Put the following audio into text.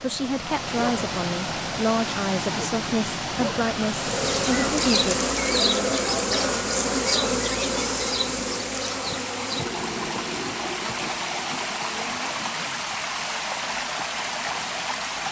For she had kept her eyes upon me, large eyes of a softness, of brightness, and a dignity.